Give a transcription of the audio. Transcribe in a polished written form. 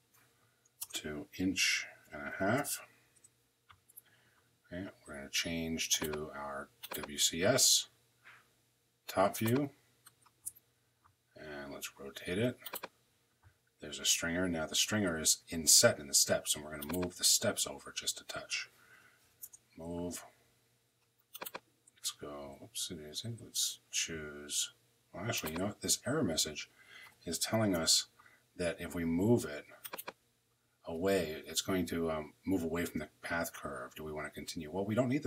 to 1.5 inches. Okay, we're going to change to our WCS top view, and let's rotate it. There's a stringer. Now the stringer is inset in the steps, and we're going to move the steps over just a touch. Move. Let's go. Oopsie-daisy. Let's choose. Well, actually, you know what? This error message is telling us that if we move it away, it's going to move away from the path curve. Do we want to continue? Well, we don't need the